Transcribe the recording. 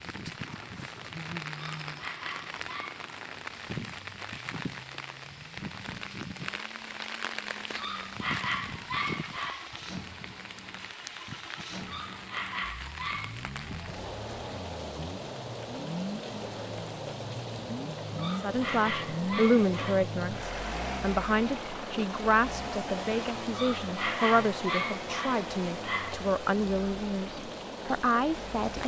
sudden flash illumined her ignorance, and behind it she grasped at the vague accusation her other suitor had tried to make to her unwilling ears. "Her eyes said